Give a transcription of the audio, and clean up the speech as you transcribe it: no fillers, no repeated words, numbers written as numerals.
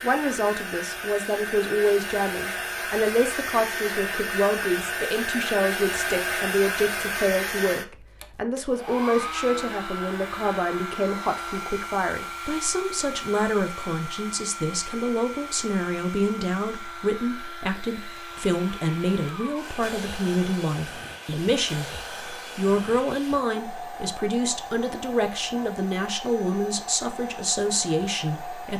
One result of this was that it was always jamming, and unless the cartridges were kept well greased, the empty shells would stick and the ejector fail to work. And this was almost sure to happen when the carbine became hot from quick firing. By some such ladder of conscience as this can the local scenario be endowed, written, acted, filmed, and made a real part of the community life. The mission, Your Girl and Mine, is produced under the direction of the National Women's Suffrage Association at